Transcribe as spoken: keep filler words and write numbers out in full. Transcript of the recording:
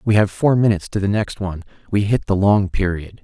We have four minutes to the next one. We hit the long period.